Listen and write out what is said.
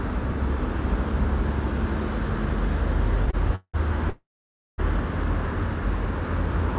(no speech)